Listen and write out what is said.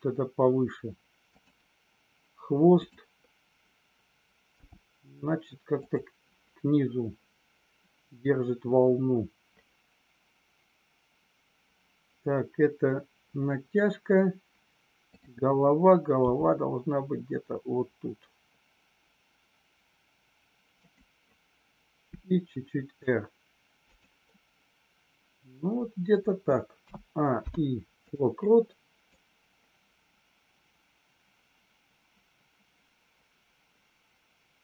это повыше. Хвост, значит, как-то к низу держит волну. Так, это натяжка. Голова должна быть где-то вот тут. И чуть-чуть R. Ну вот где-то так. И локрот.